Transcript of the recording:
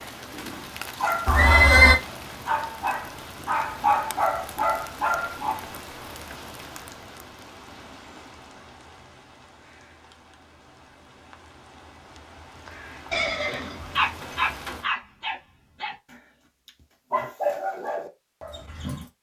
(no speech)